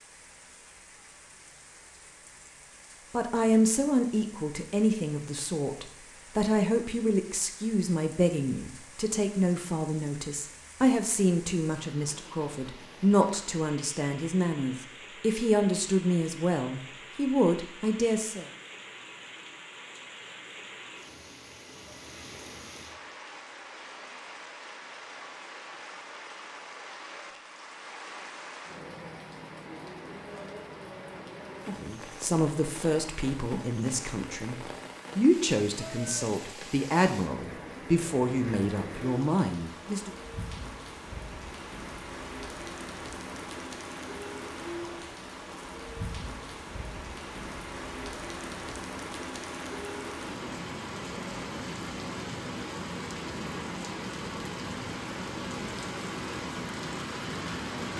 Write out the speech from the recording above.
But I am so unequal to anything of the sort that I hope you will excuse my begging you to take no farther notice. I have seen too much of Mr. Crawford not to understand his manners. If he understood me as well, he would, I dare say. Some of the first people in this country. You chose to consult the Admiral before you made up your mind, Mr.